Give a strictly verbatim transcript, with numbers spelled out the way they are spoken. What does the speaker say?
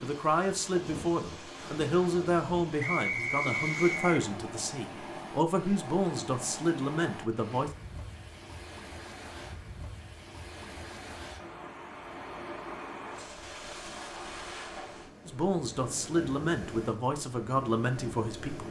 The cry has slid before them, and the hills of their home behind have gone a hundred thousand to the sea, over whose bones doth slid lament with the voice. Whose bones doth slid lament with the voice of a god lamenting for his people.